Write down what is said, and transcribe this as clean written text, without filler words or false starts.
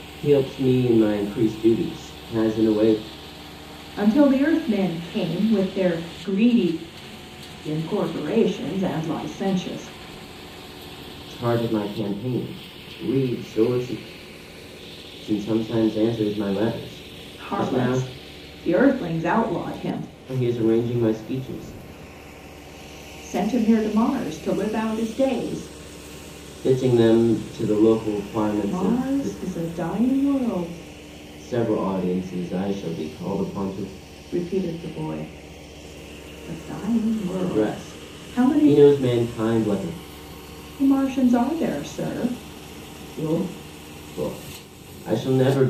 He helps me in my increased duties, as in a way. Until the Earthmen came with their greedy corporations and licentious. Charted my campaign, reads sources, and sometimes answers my letters. Just now, Harlots. The Earthlings outlawed him, he is arranging my speeches. Sent him here to Mars to live out his days. Fitting them to the local requirements Mars is a dying world. Several audiences I shall be called upon to, repeated the boy. A dying world. Address. How many? He knows mankind like a... Martians are there, sir? Well, I shall never